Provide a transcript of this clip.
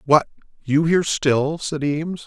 "What, you here still?" said Eames.